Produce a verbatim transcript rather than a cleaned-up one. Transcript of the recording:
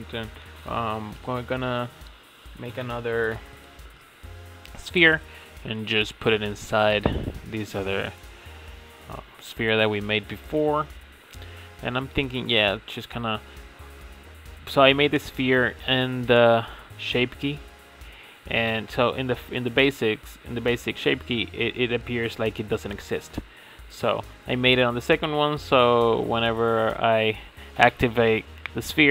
Um, we're gonna make another sphere and just put it inside these other uh, sphere that we made before. And I'm thinking, yeah, just kind of. So I made the sphere and the shape key, and so in the in the basics in the basic shape key, it, it appears like it doesn't exist. So I made it on the second one. So whenever I activate the sphere,